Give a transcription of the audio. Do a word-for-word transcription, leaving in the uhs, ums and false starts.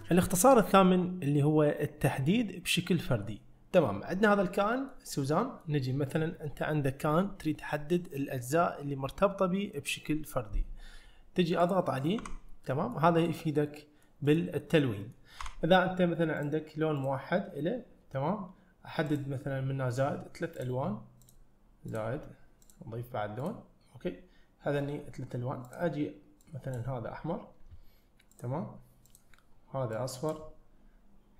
الاختصار الثامن اللي هو التحديد بشكل فردي. تمام، عندنا هذا الكائن سوزان، نجي مثلا انت عندك كائن تريد تحدد الاجزاء اللي مرتبطه به بشكل فردي، تجي اضغط عليه. تمام، هذا يفيدك بالتلوين. اذا انت مثلا عندك لون موحد له، تمام، احدد مثلا منه زائد ثلاث الوان، زائد نضيف بعد لون، اوكي، هذني ثلاث الوان. اجي مثلا هذا احمر، تمام، هذا اصفر،